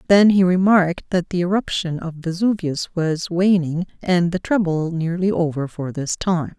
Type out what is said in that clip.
Then he remarked that the eruption of Vesuvius was waning and the trouble nearly over for this time.